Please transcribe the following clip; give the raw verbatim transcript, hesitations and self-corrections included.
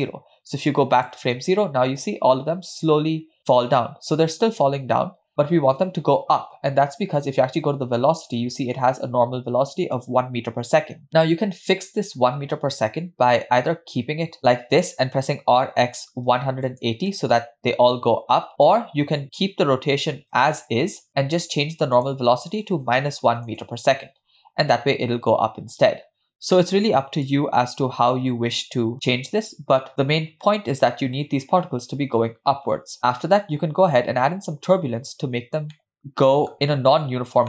zero. So if you go back to frame zero, now you see all of them slowly fall down. So they're still falling down, but we want them to go up. And that's because if you actually go to the velocity, you see it has a normal velocity of one meter per second. Now you can fix this one meter per second by either keeping it like this and pressing R X one hundred eighty so that they all go up, or you can keep the rotation as is and just change the normal velocity to minus one meter per second. And that way it'll go up instead. So it's really up to you as to how you wish to change this, but the main point is that you need these particles to be going upwards. After that, you can go ahead and add in some turbulence to make them go in a non-uniform